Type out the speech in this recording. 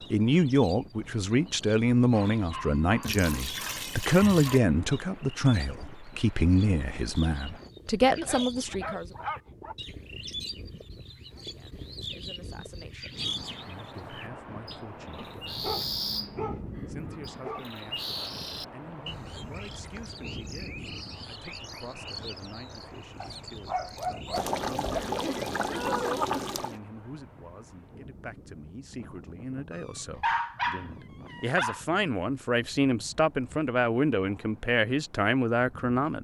In New York, which was reached early in the morning after a night journey, the colonel again took up the trail, keeping near his man. To get in some of the streetcars is an assassination. Half my fortune. Cynthia's husband may ask about it. What excuse can she give? I took the cross to her the night before she was killed. Telling him whose it was and get it back to me secretly in a day or so. Didn't. He has a fine one, for I've seen him stop in front of our window and compare his time with our chronometer.